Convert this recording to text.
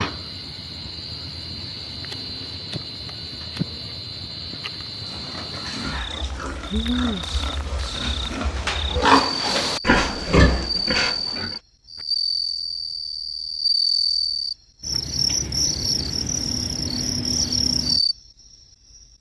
(no speech)